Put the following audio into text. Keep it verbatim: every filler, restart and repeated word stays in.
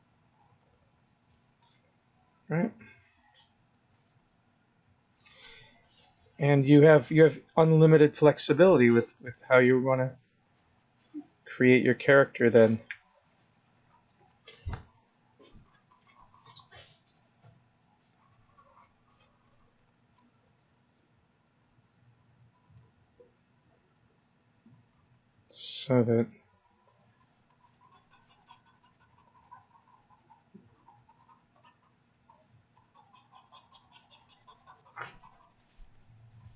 right? And you have you have unlimited flexibility with with how you want to create your character then. So that